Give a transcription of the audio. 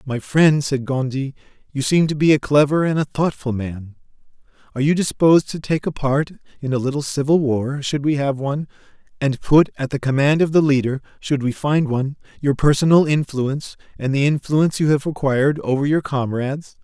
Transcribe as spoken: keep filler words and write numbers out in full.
"My friend," said Gondy, "you seem to be a clever and a thoughtful man. Are you disposed to take a part in a little civil war, should we have one, and put at the command of the leader, should we find one, your personal influence and the influence you have acquired over your comrades?